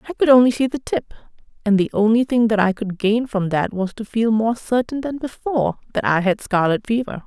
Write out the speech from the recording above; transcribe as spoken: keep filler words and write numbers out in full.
I could only see the tip, and the only thing that I could gain from that was to feel more certain than before that I had scarlet fever.